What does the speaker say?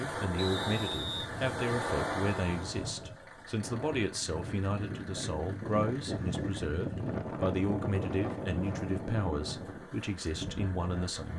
and the augmentative have their effect where they exist, since the body itself united to the soul grows and is preserved by the augmentative and nutritive powers which exist in one and the same